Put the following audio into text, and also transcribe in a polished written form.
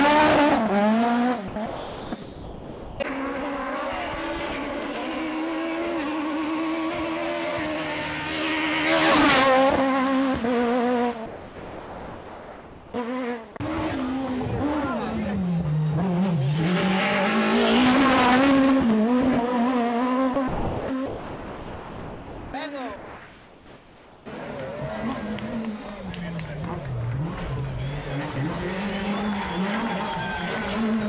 (no speech)